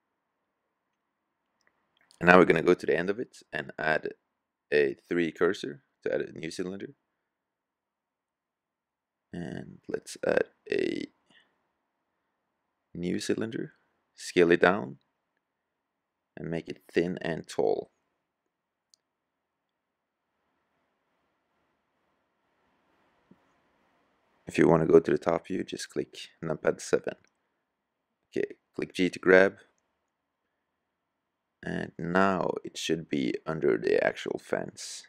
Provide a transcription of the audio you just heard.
And now we're going to go to the end of it and add a 3 cursor to add a new cylinder. And let's add a new cylinder, scale it down, and make it thin and tall. If you want to go to the top view, just click numpad 7. Okay, click G to grab. And now it should be under the actual fence.